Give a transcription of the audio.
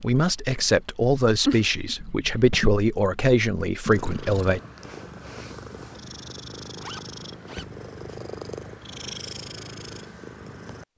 We must accept all those species which habitually or occasionally frequent elevation.